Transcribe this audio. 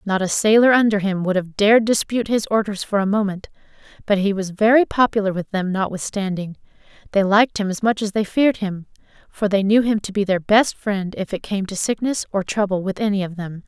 Not a sailor under him would have dared dispute his orders for a moment, but he was very popular with them notwithstanding. They liked him as much as they feared him, for they knew him to be their best friend if it came to sickness or trouble with any of them.